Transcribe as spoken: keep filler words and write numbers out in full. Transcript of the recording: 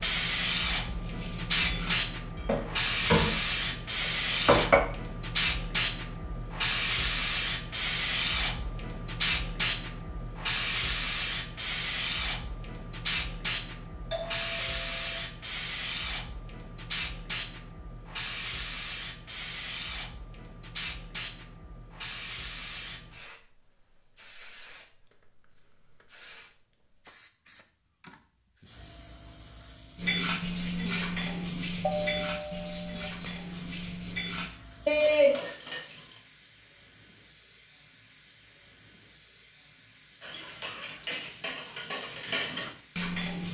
(no speech)